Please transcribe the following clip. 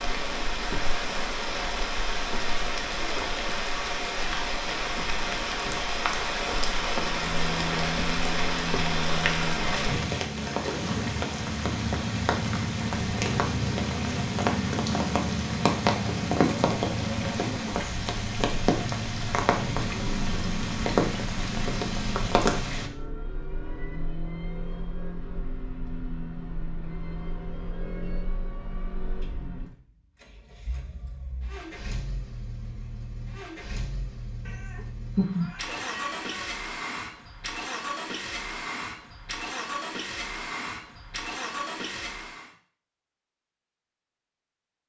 (no speech)